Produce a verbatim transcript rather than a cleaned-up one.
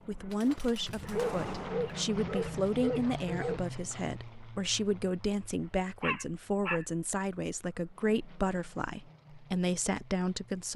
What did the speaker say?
With one push of her foot, she would be floating in the air above his head, or she would go dancing backwards and forwards and sideways like a great butterfly, and they sat down to consult.